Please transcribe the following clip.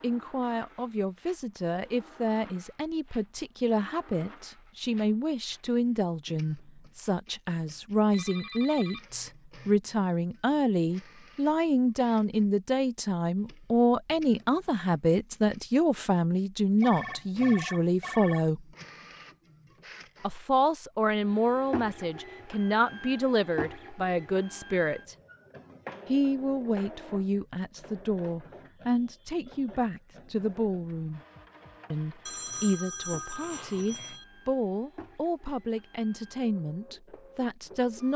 inquire of your visitor if there is any particular habit she may wish to indulge in, such as rising late, retiring early, lying down in the daytime, or any other habit that your family do not usually follow. A false or an immoral message cannot be delivered by a good spirit. He will wait for you at the door and take you back to the ballroom, either to a party, ball, or public entertainment that does not